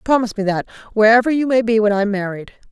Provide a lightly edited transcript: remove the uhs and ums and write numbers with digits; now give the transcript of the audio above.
Promise me that, wherever you may be when I'm married.